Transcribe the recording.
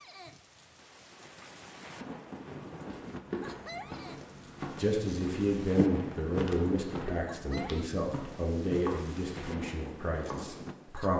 Just as if he had been the Reverend Mr. Paxton himself, on the day of the distribution of prizes. Prompt